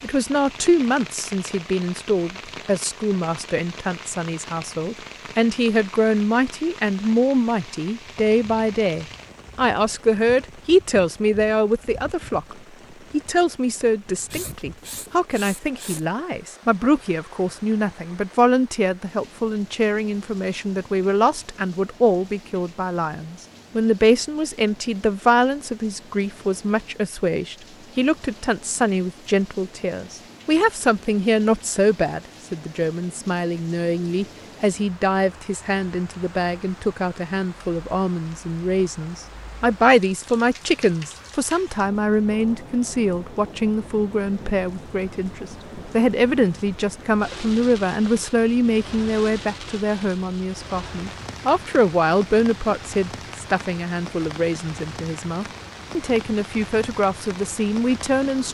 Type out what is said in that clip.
It was now 2 months since he'd been installed as schoolmaster in Tant Sunny's household, and he had grown mighty and more mighty day by day. I ask the herd, he tells me they are with the other flock. He tells me so distinctly. How can I think he lies? Mabruki, of course, knew nothing, but volunteered the helpful and cheering information that we were lost and would all be killed by lions. When the basin was emptied, the violence of his grief was much assuaged. He looked at Tant Sunny with gentle tears. "We have something here not so bad," said the German, smiling knowingly, as he dived his hand into the bag and took out a handful of almonds and raisins. "I buy these for my chickens." For some time I remained concealed, watching the full-grown pair with great interest. They had evidently just come up from the river and were slowly making their way back to their home on the escarpment. After a while Bonaparte said, stuffing a handful of raisins into his mouth, "Taken a few photographs of the scene, we turn and